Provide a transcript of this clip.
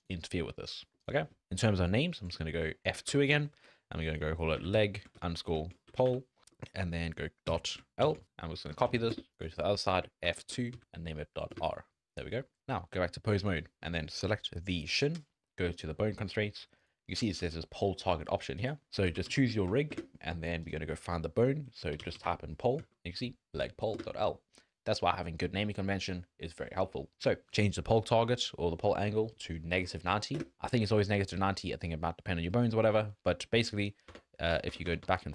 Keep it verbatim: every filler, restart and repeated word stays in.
interfere with this. Okay. In terms of names, I'm just going to go F two again. I'm going to go call it leg underscore pole, and then go dot L. I'm just going to copy this, go to the other side, F two, and name it dot R. There we go. Now go back to pose mode and then select the shin, go to the bone constraints. You see it says this pole target option here. So just choose your rig, and then we're going to go find the bone. So just type in pole. You can see leg pole dot L. That's why having good naming convention is very helpful. So change the pole target or the pole angle to negative ninety. I think it's always negative ninety. I think it might depend on your bones or whatever. But basically, uh, if you go back and